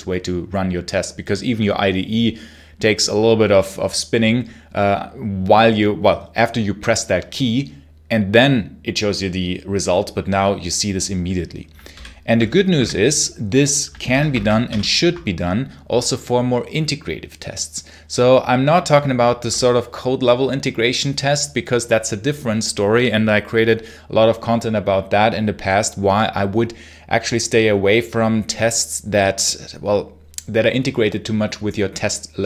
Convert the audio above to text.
way to run your test, because even your IDE takes a little bit of spinning after you press that key, and then it shows you the result, but now you see this immediately. And the good news is this can be done and should be done also for more integrative tests. So I'm not talking about the sort of code level integration test, because that's a different story, and I created a lot of content about that in the past, why I would actually stay away from tests that, well, that are integrated too much with your test